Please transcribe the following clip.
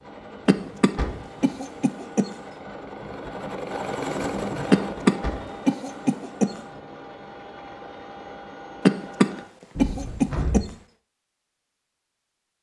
(no speech)